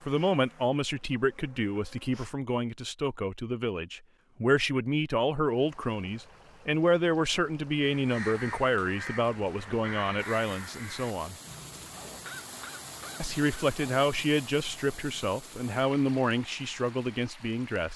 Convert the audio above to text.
For the moment, all Mr. Tebrick could do was to keep her from going into Stokoe to the village, where she would meet all her old cronies, and where there were certain to be any number of inquiries about what was going on at Rylands and so on. As he reflected how she had just stripped herself, and how in the morning she struggled against being dressed,